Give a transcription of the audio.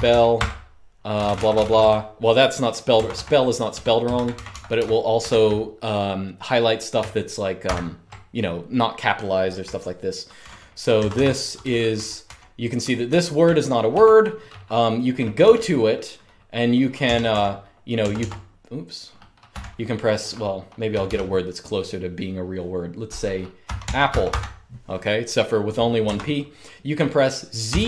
spell, blah, blah, blah. Well, that's not spelled, spell is not spelled wrong, but it will also highlight stuff that's like, you know, not capitalized or stuff like this. So this is, you can see that this word is not a word. You can go to it and you can, you know, you can press, well, maybe I'll get a word that's closer to being a real word. Let's say apple, okay, except for with only one P. You can press Z